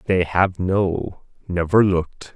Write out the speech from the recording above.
They have never looked